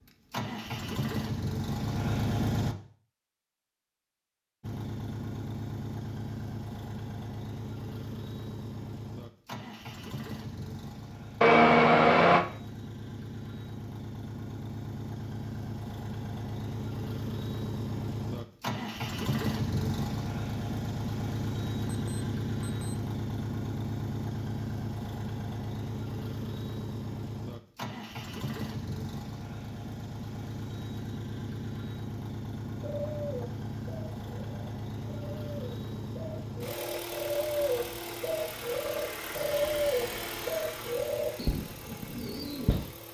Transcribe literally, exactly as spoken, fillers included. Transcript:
(no speech)